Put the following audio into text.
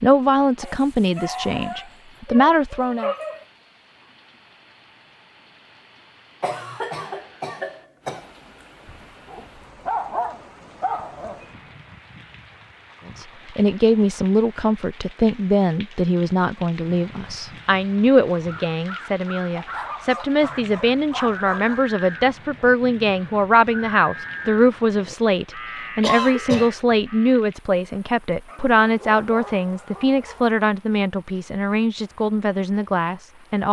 No violence accompanied this change. The matter thrown out. And it gave me some little comfort to think then that he was not going to leave us. "I knew it was a gang," said Amelia. "Septimus, these abandoned children are members of a desperate burgling gang who are robbing the house. The roof was of slate, and every single slate knew its place and kept it. Put on its outdoor things, the phoenix fluttered onto the mantelpiece and arranged its golden feathers in the glass, and all